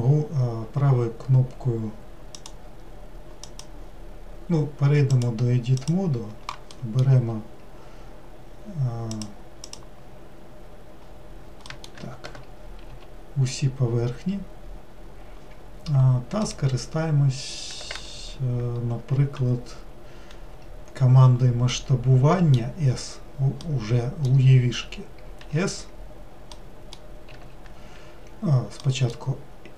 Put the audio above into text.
правою кнопкою перейдемо до Edit моду, беремо усі поверхні та скористаємось, наприклад, командою масштабування S уже у UV-шки. S. Спочатку